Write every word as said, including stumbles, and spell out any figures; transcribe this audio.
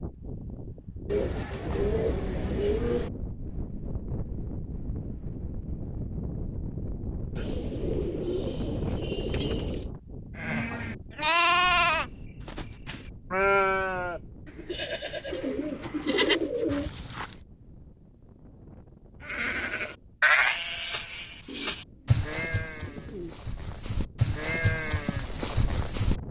(no speech)